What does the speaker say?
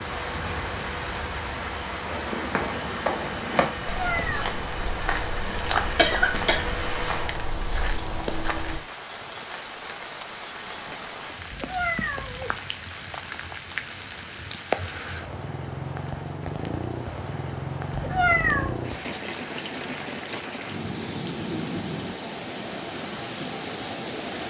(no speech)